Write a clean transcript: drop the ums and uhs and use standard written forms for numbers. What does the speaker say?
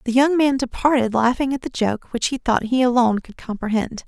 The young man departed, laughing at the joke which he thought he alone could comprehend.